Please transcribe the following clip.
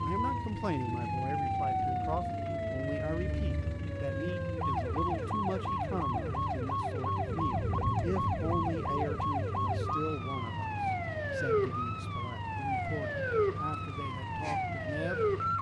I am not complaining, my boy, replied Pencroft, only I repeat that meat is a little too much economized in this sort of meal. If only Ayrton was still one of us, said Gideon Spilett, the reporter, after they had talked with Neb